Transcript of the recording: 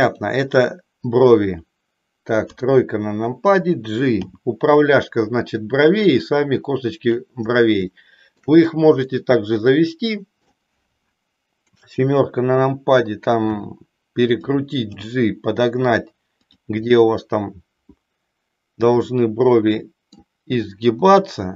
Понятно, это брови. Так, тройка на нампаде, G. Управляшка, значит, бровей и сами косточки бровей. Вы их можете также завести. Семерка на нампаде, там перекрутить G, подогнать, где у вас там должны брови изгибаться.